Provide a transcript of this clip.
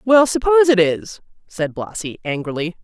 "Well, suppose it is," said Blasi angrily.